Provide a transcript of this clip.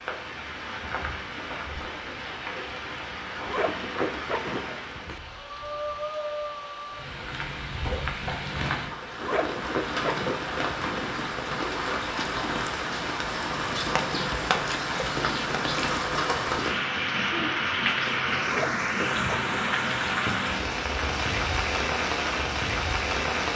(no speech)